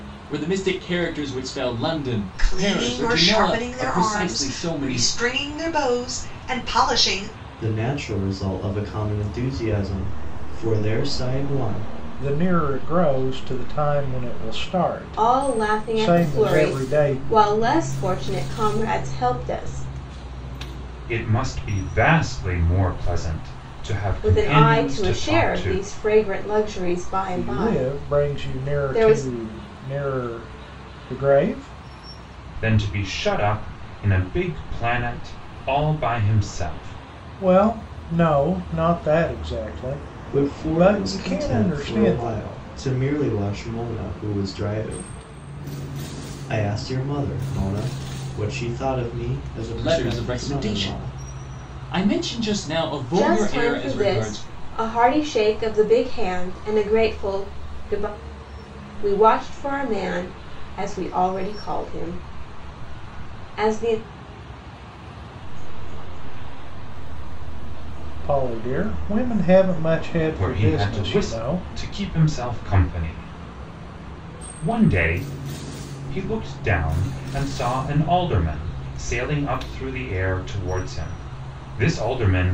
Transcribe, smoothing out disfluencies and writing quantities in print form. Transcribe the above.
where the mystic characters would spell London, Paris, or sharpening their arms, so many restringing their bows, and polishing. The natural result of a common enthusiasm for their side won. The nearer it grows to the time when it will start. All laughing at the flurry, while less fortunate comrades helped us. It must be vastly more pleasant to have with an eye to a share of these fragrant luxuries by and by. Live brings you nearer nearer the grave than to be shut up in a big planet all by himself. Well, no, not that exactly. But you can't understand that. To merely watch Mona, who was driving. I asked your mother, Mona, what she thought of me as a letters of recommendation. I mentioned just a vulgar error as regards. A hearty shake of the big hand and a grateful goodbye. We watched for our man, as we already called him. Polly dear, women haven't much head for business, you know. To keep himself company. One day, he looked down and saw an alderman sailing up through the air towards him. This alderman